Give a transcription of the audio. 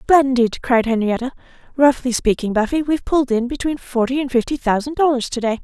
"Splendid!" cried Henrietta. "Roughly speaking, Buffy, we've pulled in between $40,000 and $50,000 today."